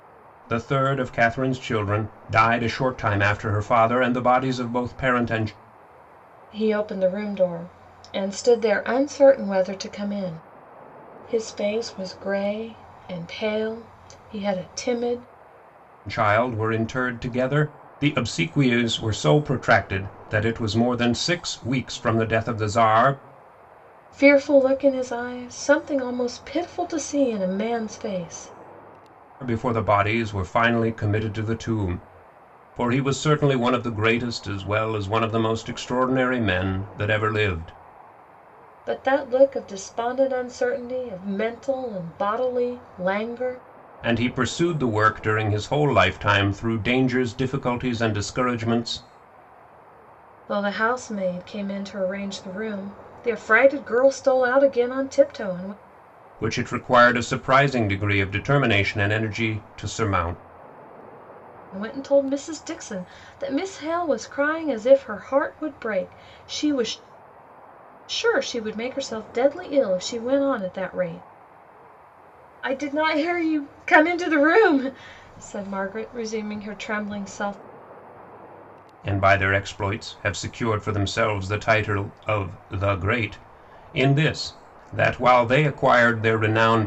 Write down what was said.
The third of Catherine's children died a short time after her father, and the bodies of both parent and... He opened the room door, and stood there uncertain whether to come in. His face was gray and pale. He had a timid... child were interred together. The obsequies were so protracted that it was more than 6 weeks from the death of the Tsar. Fearful look in his eyes, something almost pitiful to see in a man's face. Before the bodies were finally committed to the tomb, for he was certainly one of the greatest as well as one of the most extraordinary men that ever lived. But that look of despondent uncertainty, of mental and bodily languor... And he pursued the work during his whole lifetime through dangers, difficulties, and discouragements. While the housemaid came in to arrange the room, the affrighted girl stole out again on tiptoe, and... which it required a surprising degree of determination and energy to surmount. I went and told Mrs. Dixon that Miss Hale was crying as if her heart would break. She was sure she would make herself deadly ill if she went on at that rate. "I did not hear you come into the room," said Margaret, resuming her trembling self. And by their exploits have secured for themselves the title of the Great, in this, that while they acquired their renown